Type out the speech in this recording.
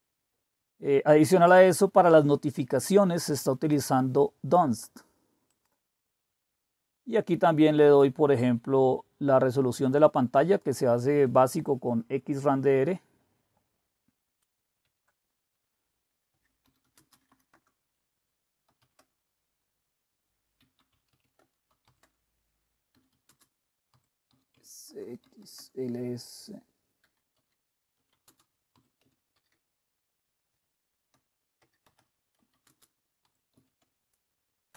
Adicional a eso, para las notificaciones se está utilizando Dunst. Y aquí también le doy, por ejemplo, la resolución de la pantalla, que se hace básico con XRANDR. XLS.